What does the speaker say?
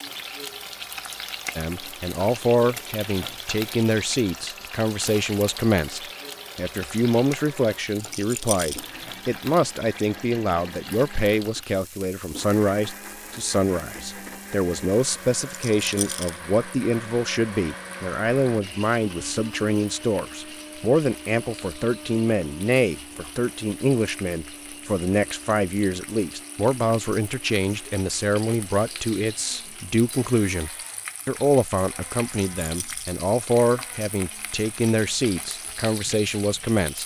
And all four having taken their seats, the conversation was commenced. After a few moments' reflection, he replied, "It must, I think, be allowed that your pay was calculated from sunrise to sunrise. There was no specification of what the interval should be. Their island was mined with subterranean stores, more than ample for 13 men, nay, for 13 Englishmen for the next 5 years at least." More bows were interchanged, and the ceremony brought to its due conclusion. Sir Oliphant accompanied them, and all four having taken their seats, the conversation was commenced.